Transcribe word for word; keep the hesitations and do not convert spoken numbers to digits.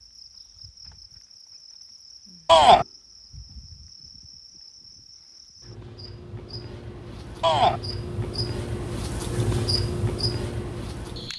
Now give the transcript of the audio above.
Oh! Oh!